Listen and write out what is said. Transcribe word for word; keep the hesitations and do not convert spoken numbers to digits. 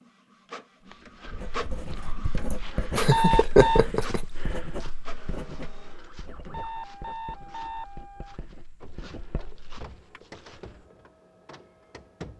(no speech)